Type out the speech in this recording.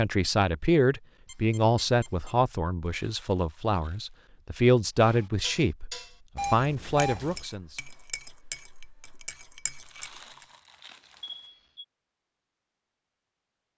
countryside appeared, being all set with hawthorn bushes full of flowers, the fields dotted with sheep, a fine flight of rooks and